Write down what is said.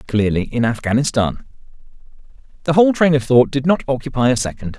clearly in Afghanistan. The whole train of thought did not occupy a second.